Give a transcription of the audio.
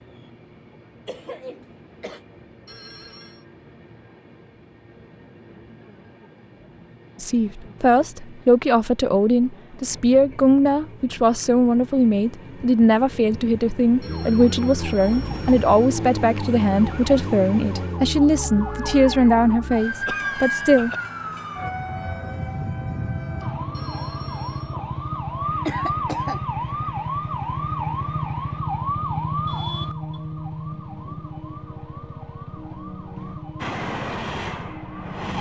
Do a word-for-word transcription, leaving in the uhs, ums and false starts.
Received. First, Loki offered to Odin the spear Gungnir, which was so wonderfully made that it never failed to hit the thing at which it was thrown, and it always sped back to the hand which had thrown it. As she listened, the tears ran down her face, but still